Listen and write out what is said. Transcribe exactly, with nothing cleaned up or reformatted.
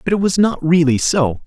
But it was not really so.